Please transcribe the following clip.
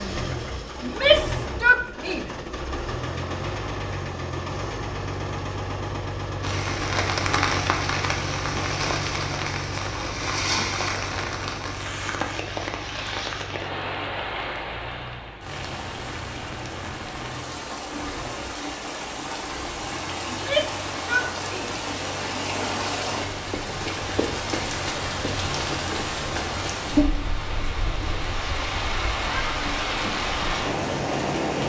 Mr. Penis!